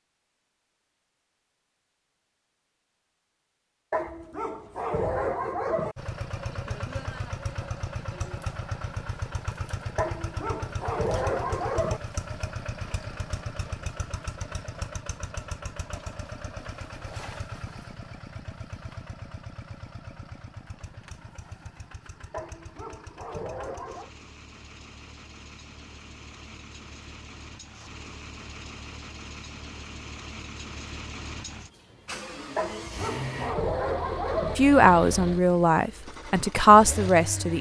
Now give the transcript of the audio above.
Few hours on real life, and to cast the rest to the